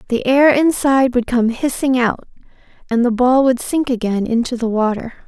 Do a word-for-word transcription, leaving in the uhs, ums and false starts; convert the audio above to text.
The air inside would come hissing out, and the ball would sink again into the water.